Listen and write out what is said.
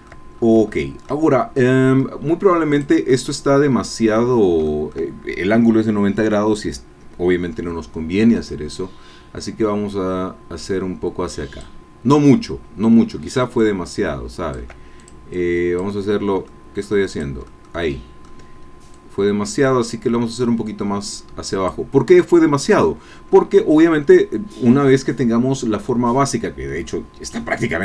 Ok, ahora, muy probablemente esto está demasiado, el ángulo es de 90 grados y obviamente no nos conviene hacer eso, así que vamos a hacer un poco hacia acá. No mucho, quizá fue demasiado, ¿sabe? Vamos a hacerlo, ¿qué estoy haciendo? Ahí. Fue demasiado, así que lo vamos a hacer un poquito más hacia abajo. ¿Por qué fue demasiado? Porque obviamente una vez que tengamos la forma básica, que de hecho está prácticamente